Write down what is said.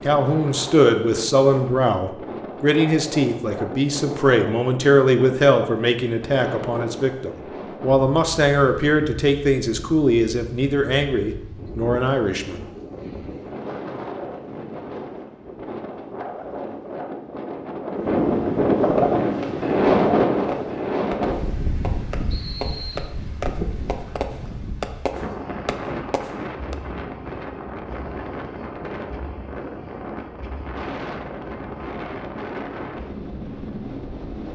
Calhoun stood with sullen brow, gritting his teeth like a beast of prey momentarily withheld from making attack upon its victim, while the mustanger appeared to take things as coolly as if neither angry nor an Irishman.